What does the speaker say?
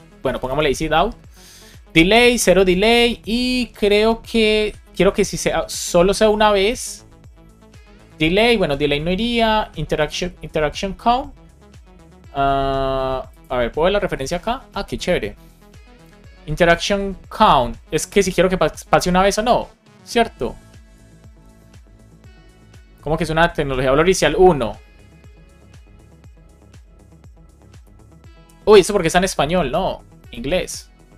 bueno, pongámosle easy DAW. Delay, 0 delay. Y quiero que si solo sea una vez. Delay, bueno, delay no iría. Interaction count. A ver, ¿puedo ver la referencia acá? Ah, qué chévere. Interaction count. Es que si quiero que pase una vez o no. ¿Cierto? ¿Cómo que es una tecnología valor inicial 1? Uy, eso porque está en español, no. Inglés.